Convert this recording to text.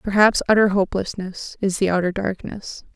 Perhaps utter hopelessness is the outer darkness.